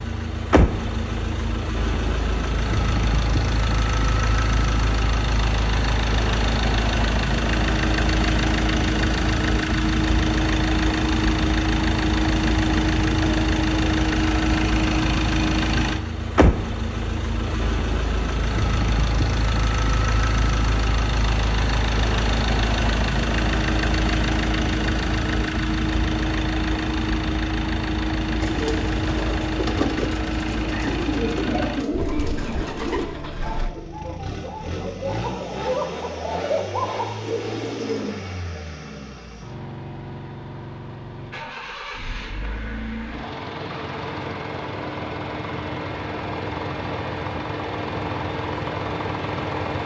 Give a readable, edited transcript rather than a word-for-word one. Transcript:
(no speech)